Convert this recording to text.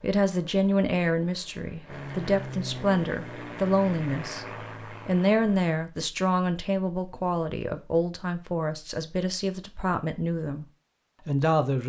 It has the genuine air and mystery, the depth and splendour, the loneliness, and there the strong untamable quality of old time forests as Bittacy of the department knew them. And are the